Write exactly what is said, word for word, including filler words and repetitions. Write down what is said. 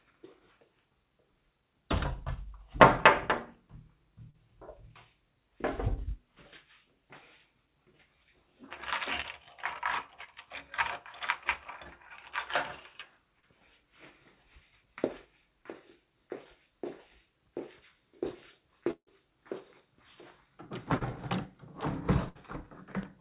(no speech)